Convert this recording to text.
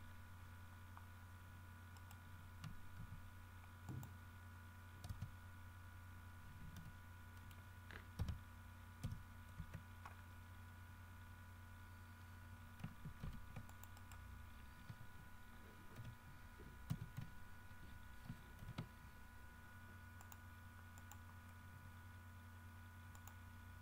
(no speech)